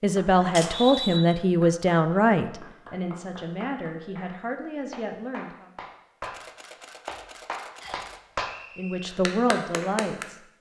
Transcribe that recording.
Isabel had told him that he was downright, and in such a matter he had hardly as yet learned in which the world delights.